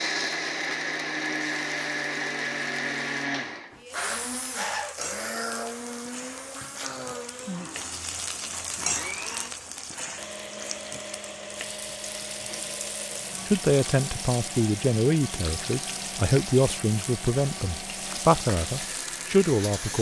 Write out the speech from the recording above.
Should they attempt to pass through the Genoese territory, I hope the Austrians will prevent them. But, however, should all our precautions